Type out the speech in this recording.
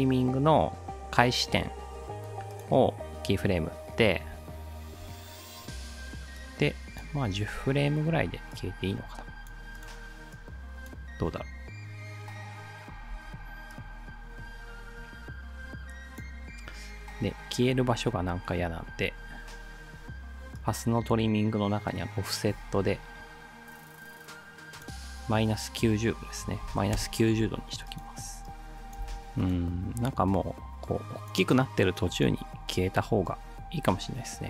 ーミングの開始点をキーフレームで、まあ10フレームぐらいで消えていいのかな。どうだろう。で、消える場所がなんか嫌なんで、パスのトリミングの中にはオフセットで、マイナス90度ですね。マイナス90度にしときます。なんかもう、こう、大きくなってる途中に消えた方がいいかもしれないですね。